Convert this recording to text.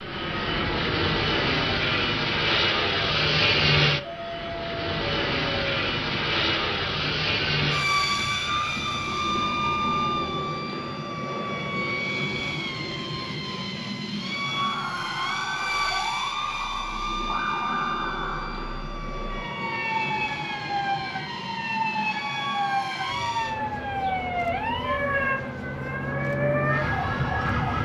(no speech)